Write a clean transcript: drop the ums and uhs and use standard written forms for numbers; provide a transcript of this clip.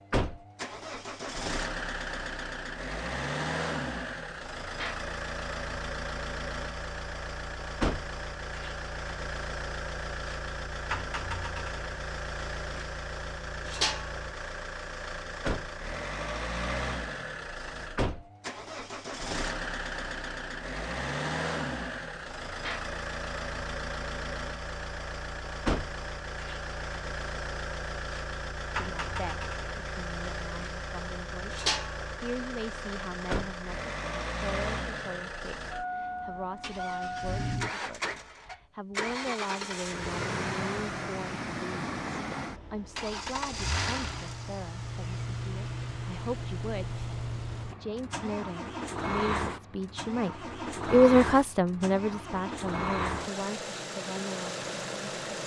Here you may see how men have multiplied toil for toil's sake, have wrought to devise work for work, have worn their lives away in new forms of leaves. I'm so glad you came, Miss Sarah, said Mrs. Hewitt. I hoped you would. Jane Snowdon made the speed she might. It was her custom, whenever dispatched on the road, to run the